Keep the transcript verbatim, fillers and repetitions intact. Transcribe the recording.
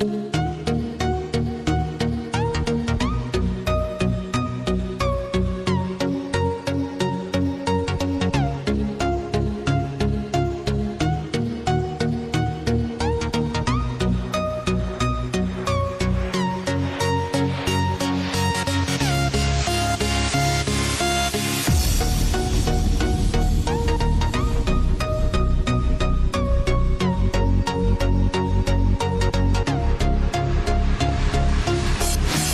(no speech)